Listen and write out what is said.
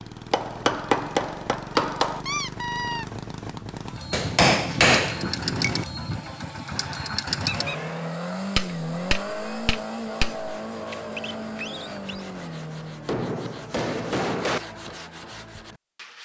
(no speech)